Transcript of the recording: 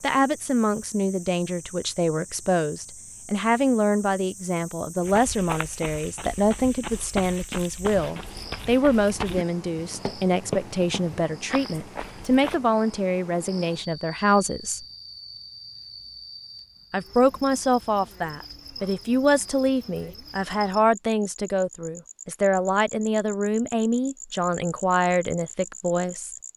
The abbots and monks knew the danger to which they were exposed, and having learned by the example of the lesser monasteries that nothing could withstand the king's will, they were most of them induced, in expectation of better treatment, to make a voluntary resignation of their houses. "I've broke myself off that, but if you was to leave me, I've had hard things to go through. Is there a light in the other room, Amy?" John inquired in a thick voice.